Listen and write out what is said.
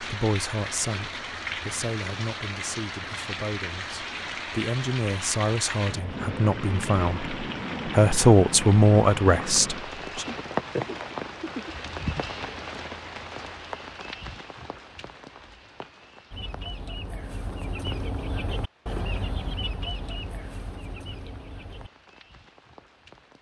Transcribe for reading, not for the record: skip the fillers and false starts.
The boy's heart sank. The sailor had not been deceived in his forebodings. The engineer, Cyrus Harding, had not been found. Her thoughts were more at rest.